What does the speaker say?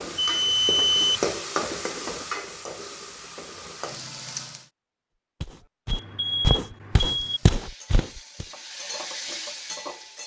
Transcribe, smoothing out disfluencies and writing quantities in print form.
(no speech)